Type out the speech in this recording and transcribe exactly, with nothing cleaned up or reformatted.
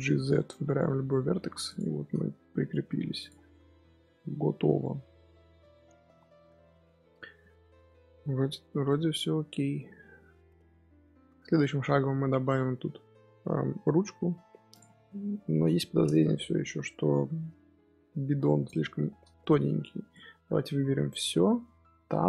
джи зет, выбираем любой вертекс, и вот мы прикрепились. Готово. Вроде, вроде все окей. Следующим шагом мы добавим тут э, ручку. Но есть подозрение все еще, что бидон слишком тоненький. Давайте выберем все.